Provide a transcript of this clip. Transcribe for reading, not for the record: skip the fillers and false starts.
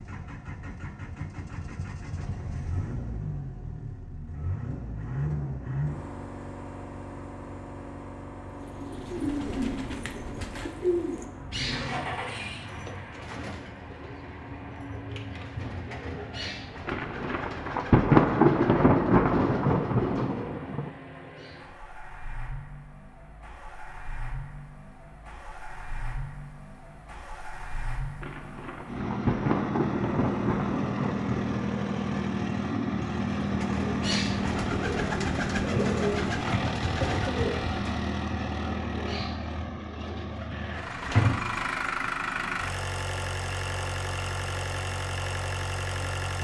(no speech)